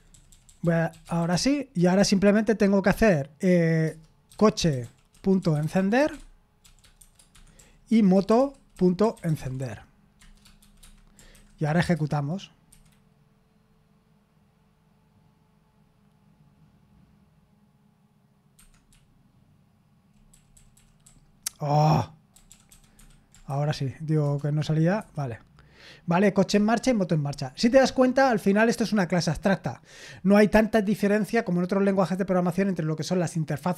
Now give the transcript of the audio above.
Ahora sí, y ahora simplemente tengo que hacer coche.encender y moto.encender. Y ahora ejecutamos. ¡Oh! Ahora sí, digo que no salía. Vale. Vale, coche en marcha y moto en marcha. Si te das cuenta, al final esto es una clase abstracta. No hay tanta diferencia como en otros lenguajes de programación entre lo que son las interfaces